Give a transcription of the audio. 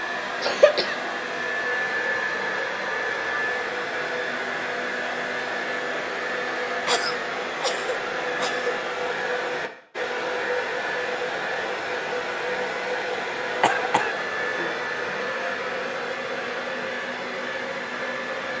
(no speech)